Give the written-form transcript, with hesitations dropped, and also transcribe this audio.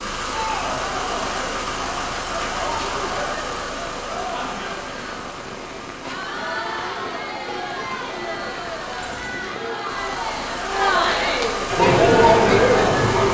(no speech)